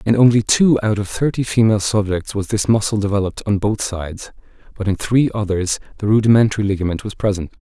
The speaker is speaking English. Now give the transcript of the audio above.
In only 2 out of 30 female subjects was this muscle developed on both sides, but in 3 others the rudimentary ligament was present.